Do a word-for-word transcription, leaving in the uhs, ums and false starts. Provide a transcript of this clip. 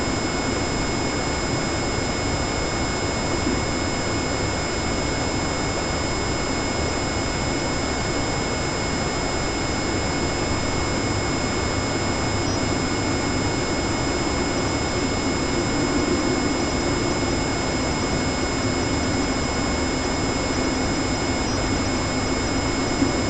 (no speech)